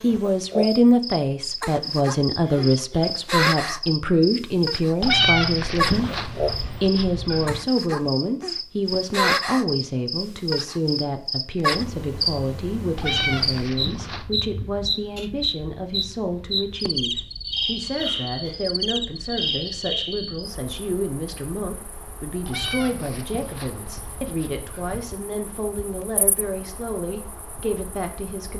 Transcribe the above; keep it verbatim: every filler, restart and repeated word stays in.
He was red in the face, but was in other respects perhaps improved in appearance by his living. In his more sober moments, he was not always able to assume that appearance of equality with his companions, which it was the ambition of his soul to achieve. He says that if there were no conservatives, such liberals as you and Mister Monk would be destroyed by the Jacobins. He'd read it twice and then, folding the letter very slowly, gave it back to his companion.